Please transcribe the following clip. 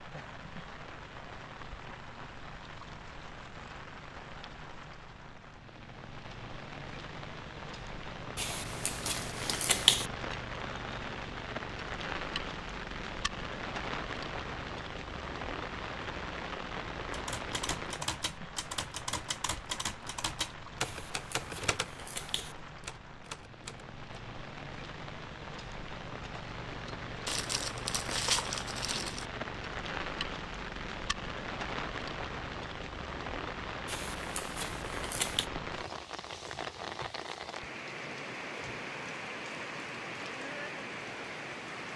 (no speech)